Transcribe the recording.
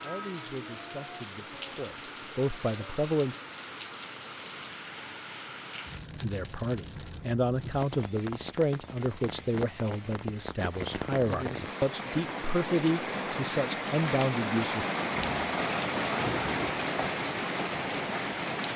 All these were discussed in the report, both by the prevalent to their party and on account of the restraint under which they were held by the established hierarchy. Such deep perfidy to such unbounded use of